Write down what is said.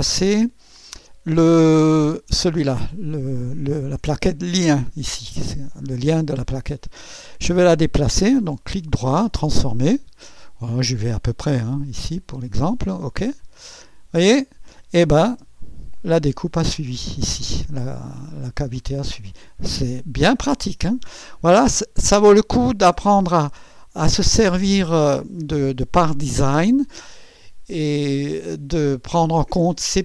c'est celui-là, la plaquette lien ici, le lien de la plaquette. Je vais la déplacer, donc clic droit, transformer. Voilà, je vais à peu près ici pour l'exemple, ok. Vous voyez, et ben la découpe a suivi ici, la cavité a suivi. C'est bien pratique. Voilà, ça vaut le coup d'apprendre à se servir de Part Design et de prendre en compte ces